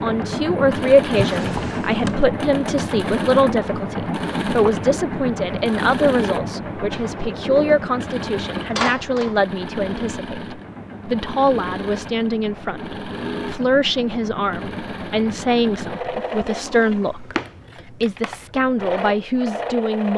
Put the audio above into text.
On 2 or 3 occasions, I had put him to sleep with little difficulty, but was disappointed in other results which his peculiar constitution had naturally led me to anticipate. The tall lad was standing in front, flourishing his arm, and saying something with a stern look. "Is the scoundrel by whose doing